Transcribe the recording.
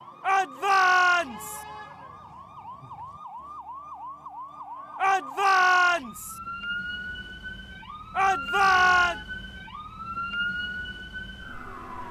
Advance! Advance! Advance!